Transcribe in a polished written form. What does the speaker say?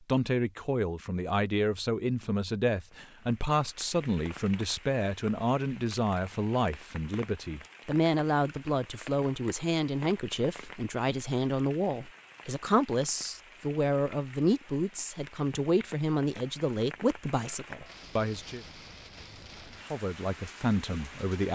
Dante recoiled from the idea of so infamous a death, and passed suddenly from despair to an ardent desire for life and liberty. The man allowed the blood to flow into his hand and handkerchief, and dried his hand on the wall. His accomplice, the wearer of the neat boots, had come to wait for him on the edge of the lake with the bicycle. By his chair, hovered like a phantom over the